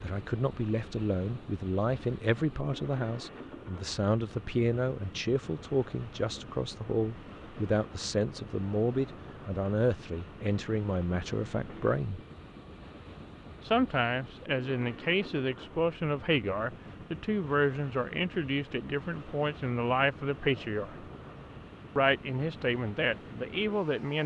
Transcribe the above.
But I could not be left alone, with life in every part of the house, and the sound of the piano and cheerful talking just across the hall, without the sense of the morbid and unearthly entering my matter-of-fact brain. Sometimes, as in the case of the expulsion of Hagar, the two versions are introduced at different points in the life of the patriarch. Right in his statement that the evil that men